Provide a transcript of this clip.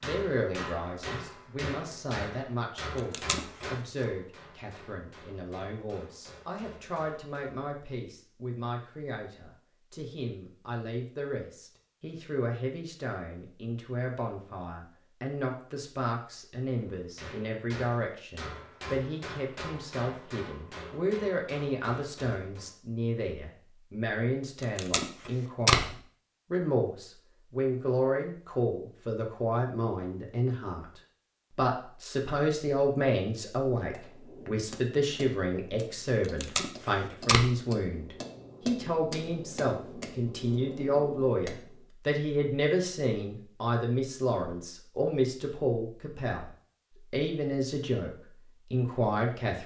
Verily, Rises, we must say that much good, observed Catherine in a low voice. I have tried to make my peace with my Creator. To him I leave the rest. He threw a heavy stone into our bonfire and knocked the sparks and embers in every direction, but he kept himself hidden. Were there any other stones near there? Marion Stanlock inquired. Remorse, when glory call for the quiet mind and heart. But suppose the old man's awake, whispered the shivering ex-servant, faint from his wound. He told me himself, continued the old lawyer, that he had never seen either Miss Lawrence or Mr. Paul Capel. Even as a joke, inquired Catherine.